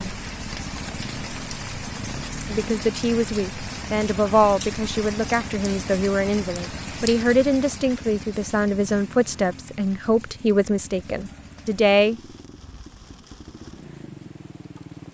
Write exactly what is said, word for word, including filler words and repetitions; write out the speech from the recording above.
Because the tea was weak, and above all, because she would look after him as though he were an invalid. But he heard it indistinctly through the sound of his own footsteps, and hoped he was mistaken. Today,